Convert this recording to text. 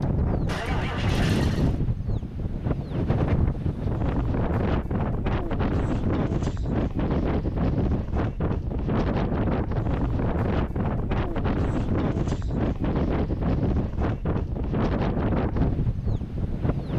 (no speech)